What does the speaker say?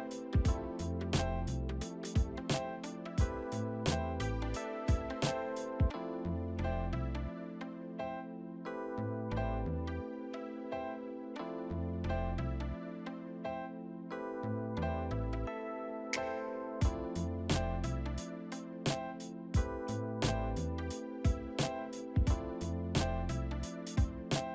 (no speech)